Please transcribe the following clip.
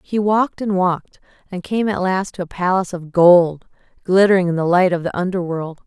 He walked and walked, and came at last to a palace of gold, glittering in the light of the underworld.